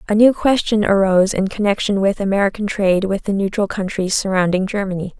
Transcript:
A new question arose in connection with American trade with the neutral countries surrounding Germany.